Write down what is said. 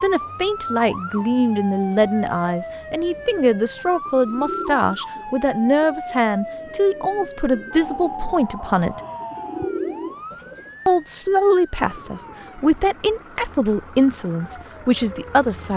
Then a faint light gleamed in the leaden eyes, and he fingered the straw-colored moustache with that nervous hand till he almost put a visible point upon it. He rolled slowly past us with that ineffable insolence which is the other side